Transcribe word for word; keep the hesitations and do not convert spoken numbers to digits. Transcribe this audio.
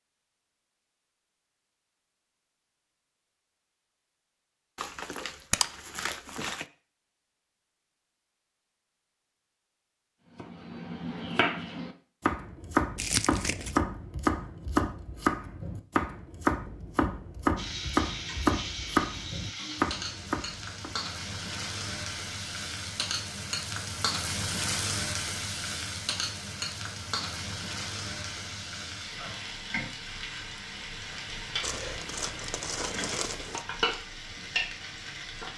(no speech)